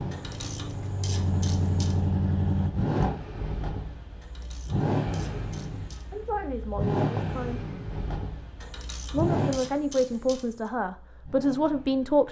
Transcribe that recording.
I'm fine with Molly at this time. None of them of any great importance to her, but as what have been taught